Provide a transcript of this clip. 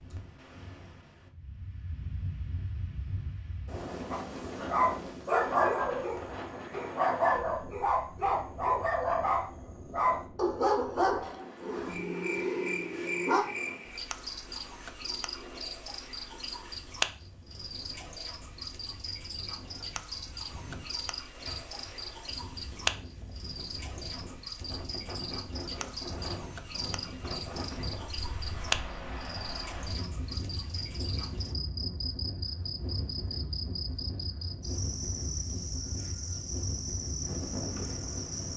(no speech)